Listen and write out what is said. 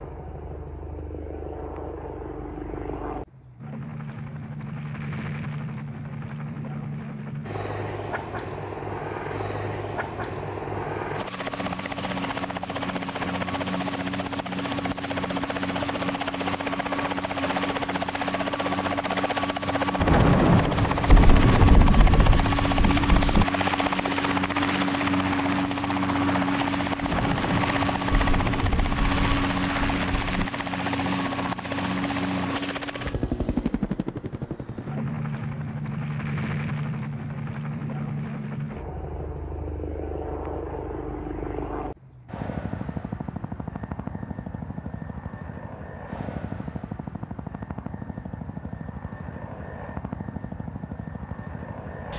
(no speech)